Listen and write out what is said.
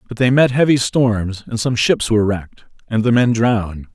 But they met heavy storms, and some ships were wrecked, and the men drowned.